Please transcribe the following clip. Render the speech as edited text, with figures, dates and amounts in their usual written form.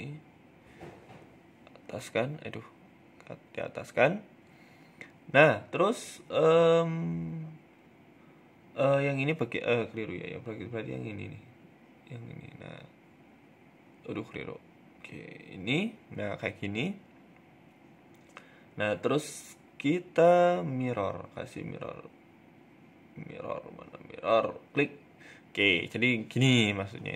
ataskan, diataskan. Nah, terus yang ini keliru ya, yang berarti yang ini nih. Yang ini. Nah. Keliru. Oke, ini. Nah, kayak gini. Nah, terus kita kasih mirror. Mirror, klik. Oke, jadi gini maksudnya.